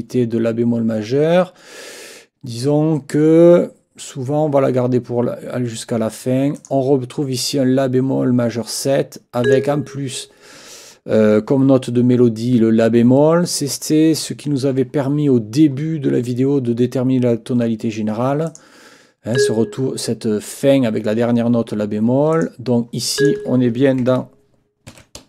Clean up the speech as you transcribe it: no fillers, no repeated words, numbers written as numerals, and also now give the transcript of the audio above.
de la bémol majeur. Disons que souvent on va la garder pour jusqu'à la fin. On retrouve ici un la bémol majeur 7 avec en plus comme note de mélodie le la bémol. C'est ce qui nous avait permis au début de la vidéo de déterminer la tonalité générale. Hein, cette fin avec la dernière note la bémol. Donc ici on est bien dans